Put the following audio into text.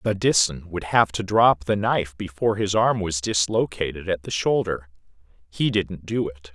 Edison would have to drop the knife before his arm was dislocated at the shoulder. He didn't do it.